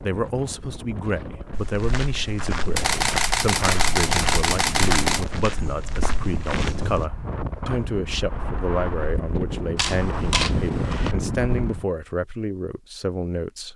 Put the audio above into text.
They were all supposed to be grey, but there were many shades of grey. Sometimes versions were light blue with butternut as the predominant color. I turned to a shelf of the library on which lay pen, ink, and paper, and standing before it rapidly wrote several notes.